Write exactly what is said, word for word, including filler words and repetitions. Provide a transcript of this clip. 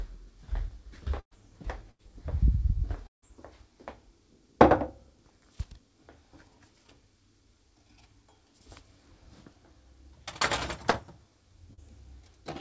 (no speech)